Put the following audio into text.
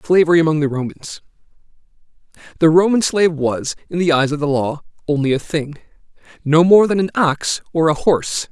Slavery among the Romans. The Roman slave was, in the eyes of the law, only a thing, no more than an ox or a horse.